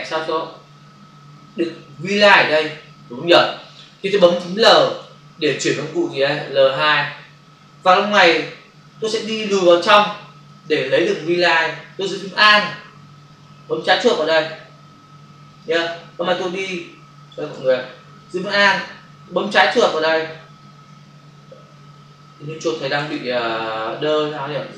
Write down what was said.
sao cho được ghi lại ở đây, đúng không nhỉ? Thì tôi bấm phím L để chuyển công cụ gì đây, L2. Và lúc này tôi sẽ đi lùi vào trong để lấy được V-line. Tôi giữ phím An, bấm trái chuột vào đây nhá. Hôm nay tôi đi cho mọi người giữ phím An, bấm trái chuột vào đây. Như chuột thầy đang bị đơ sao nhỉ?